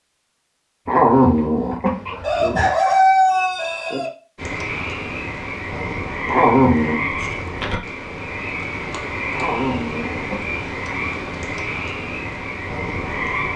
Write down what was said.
(no speech)